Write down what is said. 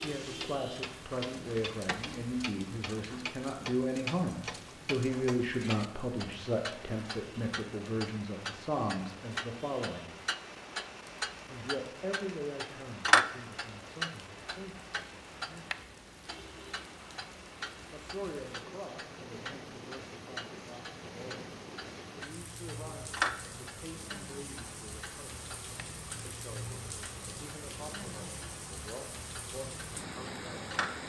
The classic present way of writing, indeed his verses cannot do any harm, though he really should not publish such template metrical versions of the Psalms as the following. And yet every day I turn to the faith. The story of the cross, the verse about the gospel, we survive the faith and belief for the person. So, even the possible, the wealth,